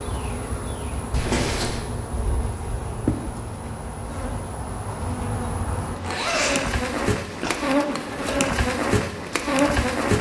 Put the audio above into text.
(no speech)